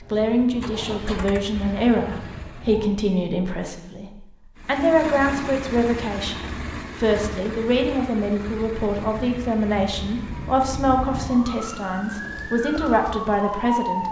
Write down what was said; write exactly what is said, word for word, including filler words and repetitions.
Glaring judicial perversion and error, he continued impressively. And there are grounds for its revocation. Firstly, the reading of the medical report of the examination of Smelkoff's intestines was interrupted by the President